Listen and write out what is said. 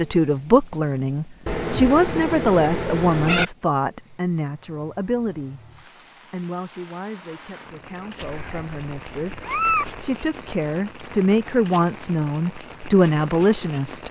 of book learning, she was nevertheless a woman of thought and natural ability, and while she wisely kept her counsel from her mistress, she took care to make her wants known to an abolitionist.